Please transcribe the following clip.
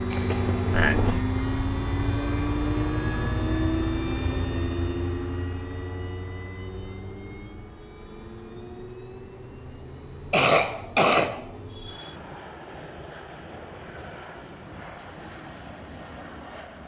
Alright.